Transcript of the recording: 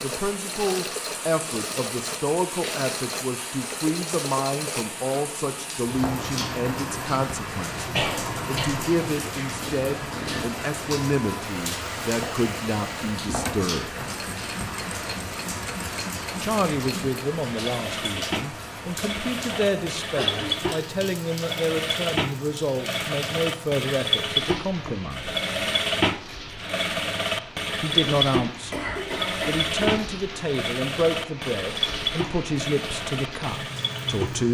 The principal effort of the Stoical ethic was to free the mind from all such delusion and its consequences, and to give it instead an equanimity that could not be disturbed. Charlie was with them on the last evening and completed their despair by telling them that their attorney had resolved to make no further efforts at a compromise. He did not answer, but he turned to the table and broke the bread and put his lips to the cup.